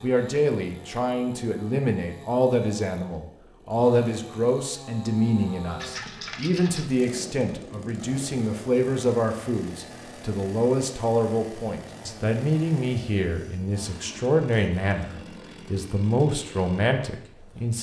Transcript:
We are daily trying to eliminate all that is animal, all that is gross and demeaning in us, even to the extent of reducing the flavors of our foods to the lowest tolerable point. That meeting me here in this extraordinary manner is the most romantic,